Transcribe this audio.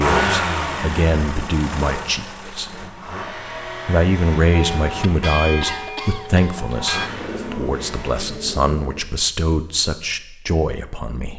again bedewed my cheeks, and I even raised my humid eyes with thankfulness towards the blessed sun which bestowed such joy upon me.